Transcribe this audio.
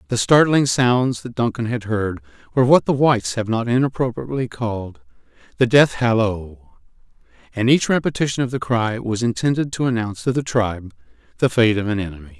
The startling sounds that Duncan had heard were what the whites have not inappropriately called the death hallo, and each repetition of the cry was intended to announce to the tribe the fate of an enemy.